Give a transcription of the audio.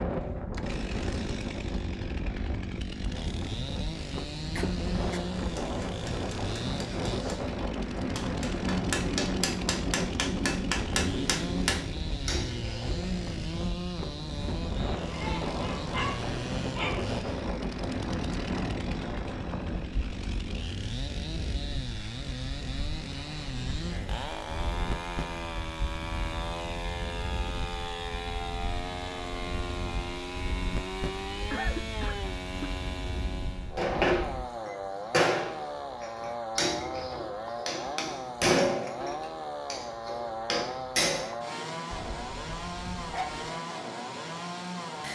(no speech)